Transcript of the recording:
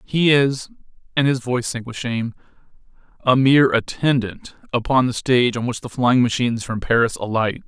He is, and his voice sank with shame, a mere attendant upon the stage on which the flying machines from Paris alight.